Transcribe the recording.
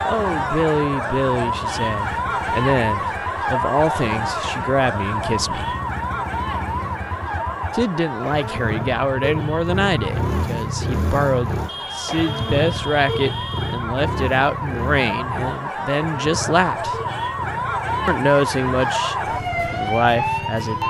"Oh, Billy, Billy," she said. And then, of all things, she grabbed me and kissed me. Sid didn't like Harry Goward any more than I did, because he borrowed Sid's best racket and left it out in the rain, and then just laughed. We weren't noticing much of life as it